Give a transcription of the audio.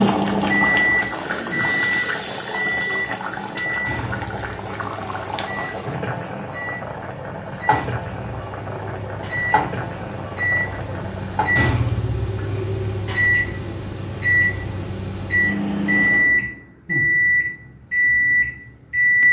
(no speech)